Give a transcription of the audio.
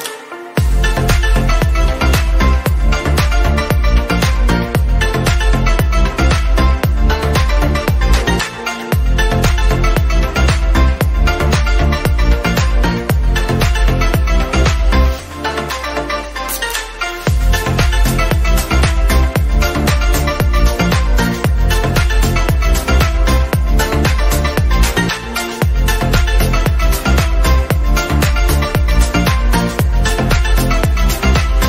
(no speech)